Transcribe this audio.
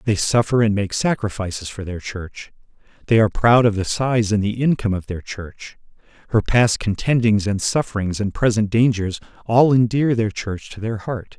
They suffer and make sacrifices for their church. They are proud of the size and the income of their church. Her past contendings and sufferings and present dangers all endear their church to their heart.